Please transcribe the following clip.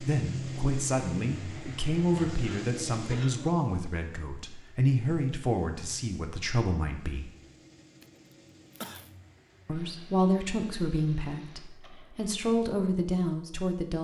Then, quite suddenly, it came over Peter that something was wrong with Redcoat, and he hurried forward to see what the trouble might be. While their trunks were being packed, and strolled over the downs toward the dull